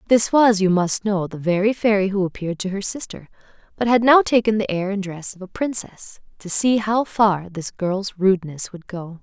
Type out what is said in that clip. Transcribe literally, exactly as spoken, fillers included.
This was, you must know, the very fairy who appeared to her sister, but had now taken the air and dress of a princess, to see how far this girl's rudeness would go.